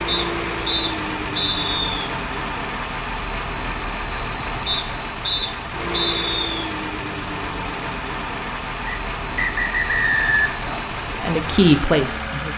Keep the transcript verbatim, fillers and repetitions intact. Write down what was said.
And a key placed in his